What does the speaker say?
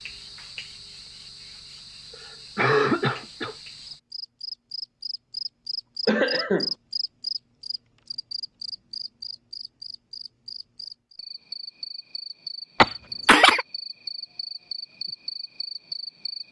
(no speech)